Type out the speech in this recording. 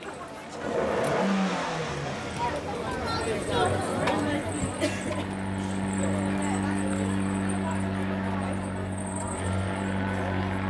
(no speech)